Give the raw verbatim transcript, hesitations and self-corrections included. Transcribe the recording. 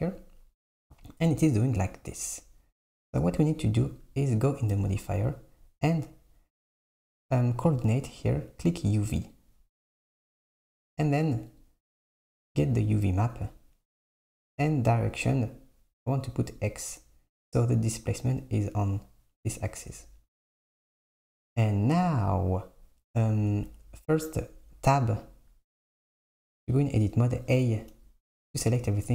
here, and it is doing like this. So what we need to do is go in the modifier and um, coordinate here, click U V, and then get the U V map and direction. I want to put X, so the displacement is on this axis. And now um, first tab to go in edit mode, A to select everything